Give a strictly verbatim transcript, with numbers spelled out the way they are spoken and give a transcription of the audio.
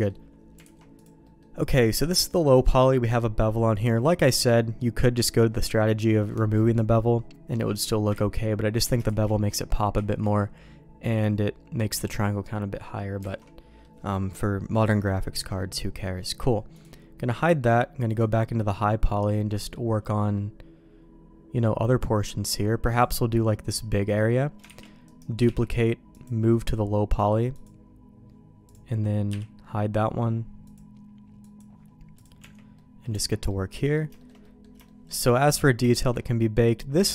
Good. Okay, so this is the low poly. We have a bevel on here. Like I said, you could just go to the strategy of removing the bevel and it would still look okay, but I just think the bevel makes it pop a bit more and it makes the triangle count a bit higher, but um, for modern graphics cards, who cares? Cool. I'm gonna hide that. I'm gonna go back into the high poly and just work on, you know, other portions here. Perhaps we'll do like this big area, duplicate, move to the low poly, and then hide that one. And just get to work here. So as for a detail that can be baked, this